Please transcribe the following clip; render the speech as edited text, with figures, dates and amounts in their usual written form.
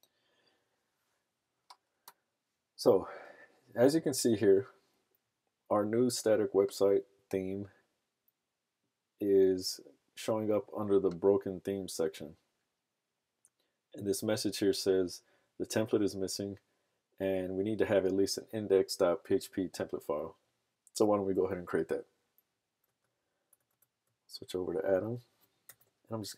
So as you can see here, our new static website theme is showing up under the broken themes section. And this message here says the template is missing and we need to have at least an index.php template file. So why don't we go ahead and create that. Switch over to Atom. I'm just